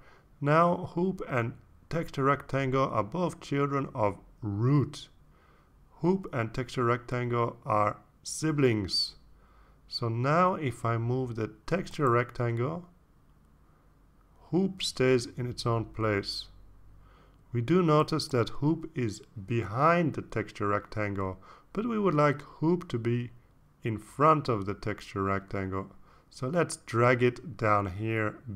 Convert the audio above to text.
Now Hoop and Texture Rectangle are both children of Root. Hoop and Texture Rectangle are siblings. So now if I move the Texture Rectangle, Hoop stays in its own place. We do notice that Hoop is behind the Texture Rectangle, but we would like Hoop to be in front of the Texture Rectangle. So let's drag it down here